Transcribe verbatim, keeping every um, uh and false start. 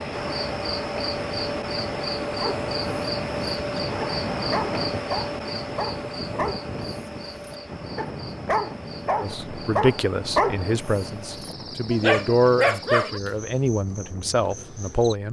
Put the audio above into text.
It's ridiculous in his presence to be the adorer and courtier of anyone but himself, Napoleon.